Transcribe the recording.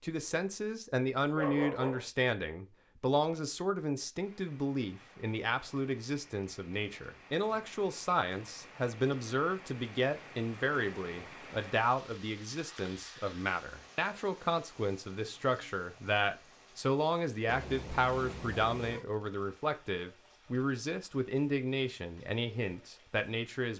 To the senses and the unrenewed understanding belongs a sort of instinctive belief in the absolute existence of nature. Intellectual science has been observed to beget invariably a doubt of the existence of matter. Natural consequence of this structure that, so long as the active powers predominate over the reflective, we resist with indignation any hint that nature is